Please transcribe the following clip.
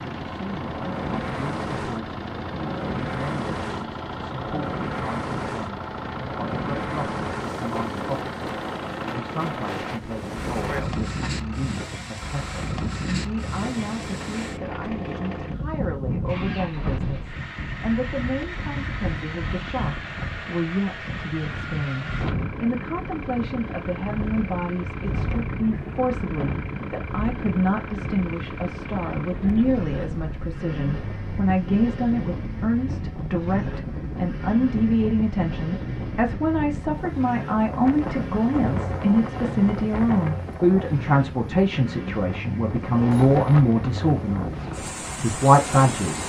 And that the main consequences of the shock were yet to be experienced. In the contemplation of the heavenly bodies, it struck me forcibly that I could not distinguish a star with nearly as much precision when I gazed on it with earnest, direct, and undeviating attention as when I suffered my eye only to glance in its vicinity alone. Food and transportation situation were becoming more and more disorganized, with white badges